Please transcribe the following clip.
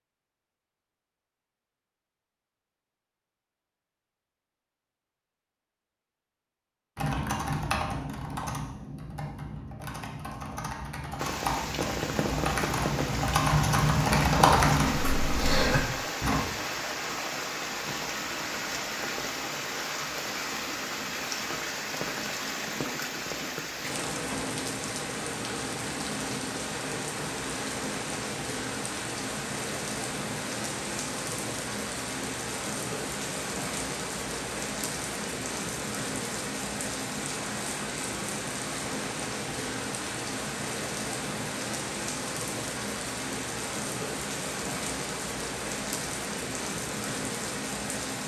(no speech)